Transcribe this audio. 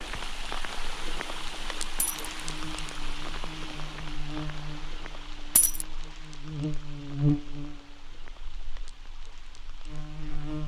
(no speech)